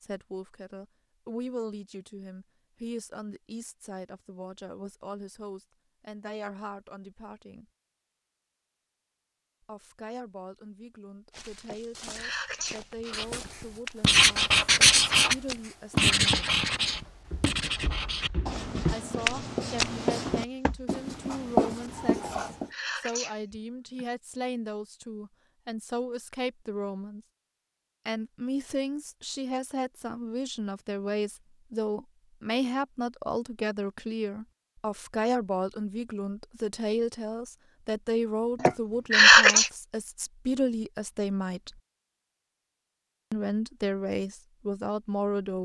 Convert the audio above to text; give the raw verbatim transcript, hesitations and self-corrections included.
said Wolfcattle. "We will lead you to him. He is on the east side of the water with all his host, and they are hard on departing." Of Geirbold and Viglund the tale tells that they rode the woodland path as speedily as they might. I saw that he had hanging to him two Roman Saxons, so I deemed he had slain those two, and so escaped the Romans. And methinks she has had some vision of their ways, though mayhap not altogether clear. Of Geirbold and Viglund the tale tells that they rode the woodland paths as speedily as they might, and went their ways without more ado.